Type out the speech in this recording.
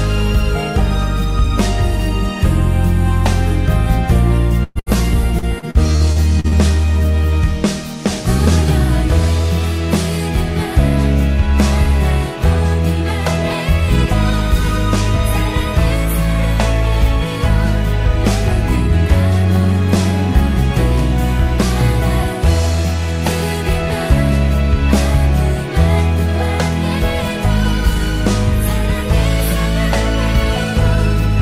(no speech)